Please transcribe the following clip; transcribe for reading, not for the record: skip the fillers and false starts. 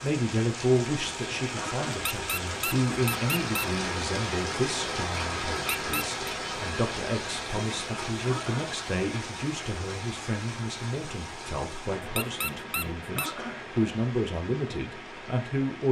Maybe Delacour wished that she could find a chaplain who in any degree resembled this charming parish priest, and Dr. X promised that he would the next day introduce to her his friend Mr. Morton, felt by Protestant communicants, whose numbers are limited, and who